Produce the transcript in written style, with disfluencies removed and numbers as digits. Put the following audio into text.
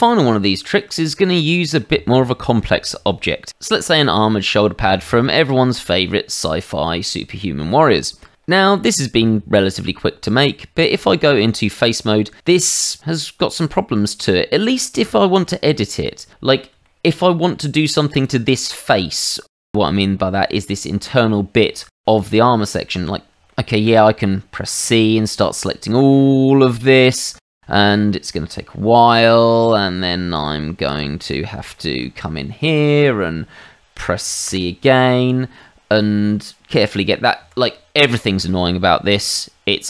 final one of these tricks is going to use a bit more of a complex object. So let's say an armoured shoulder pad from everyone's favourite sci-fi superhuman warriors. Now, this has been relatively quick to make, but if I go into face mode, this has got some problems to it, at least if I want to edit it. Like, if I want to do something to this face, what I mean by that is this internal bit of the armour section. Like, okay, yeah, I can press C and start selecting all of this, and it's going to take a while, and then I'm going to have to come in here and press C again, and carefully get that. Like, everything's annoying about this. It's